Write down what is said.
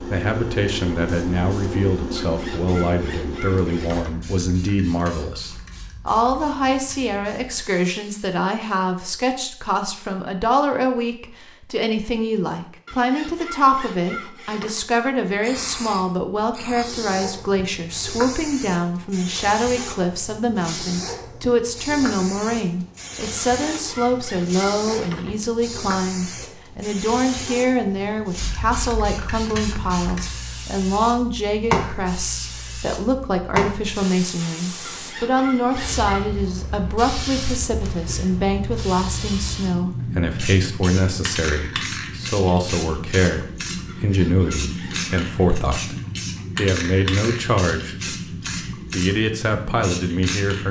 The habitation that had now revealed itself well-lighted and thoroughly warm was indeed marvelous. All the High Sierra excursions that I have sketched cost from $1 a week to anything you like. Climbing to the top of it, I discovered a very small but well-characterized glacier swooping down from the shadowy cliffs of the mountain to its terminal moraine. Its southern slopes are low and easily climbed, and adorned here and there with castle-like crumbling piles and long jagged crests that look like artificial masonry. But on the north side it is abruptly precipitous and banked with lasting snow. And if haste were necessary, so also were care, ingenuity, and forethought. They have made no charge. The idiots have piloted me here for